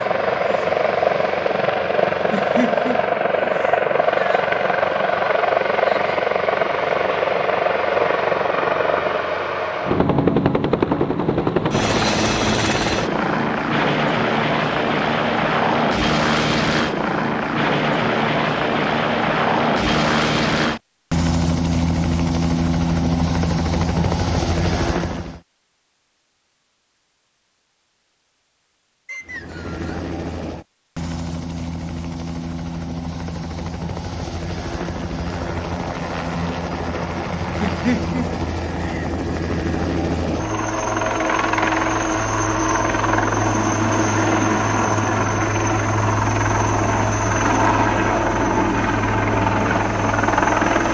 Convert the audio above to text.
(no speech)